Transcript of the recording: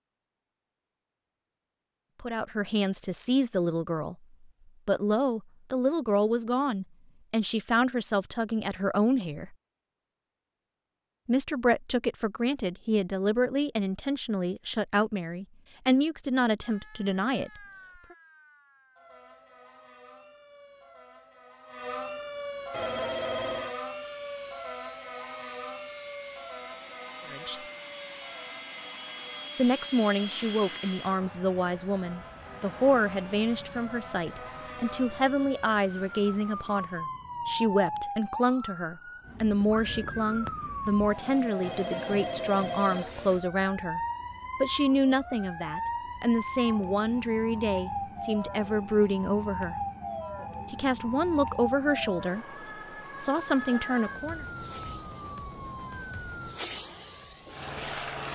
put out her hands to seize the little girl. But lo, the little girl was gone, and she found herself tugging at her own hair. Mr. Brett took it for granted he had deliberately and intentionally shut out Mary, and Mewks did not attempt to deny it. The next morning she woke in the arms of the wise woman. The horror had vanished from her sight, and 2 heavenly eyes were gazing upon her. She wept and clung to her, and the more she clung, the more tenderly did the great strong arms close around her. But she knew nothing of that, and the same one dreary day seemed ever brooding over her. He cast one look over her shoulder, saw something turn a corner.